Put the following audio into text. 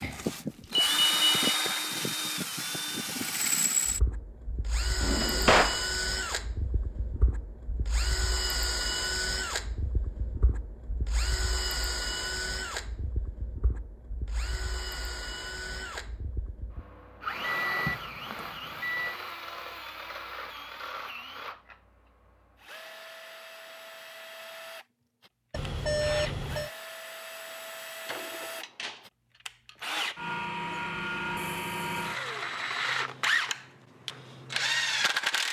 (no speech)